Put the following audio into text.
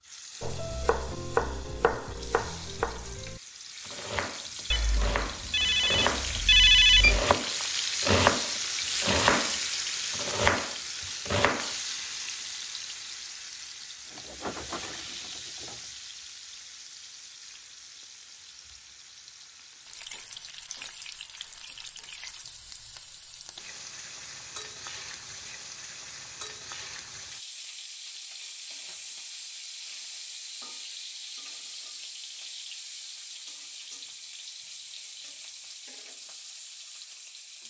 (no speech)